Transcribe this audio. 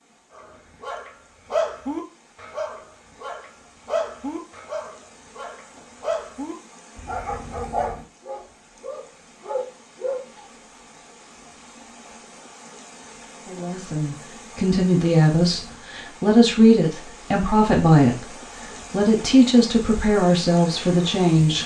Lesson, continued the abbess. Let us read it and profit by it. Let it teach us to prepare ourselves for the change